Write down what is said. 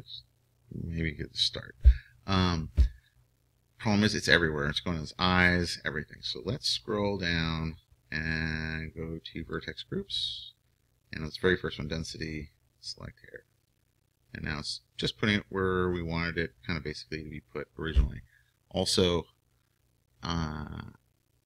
maybe get the start. Problem is, it's everywhere. It's going in his eyes, everything. So let's scroll down and go to vertex groups. And this very first one, density, select hair. And now it's just putting it where we wanted it kind of basically to be put originally. Also,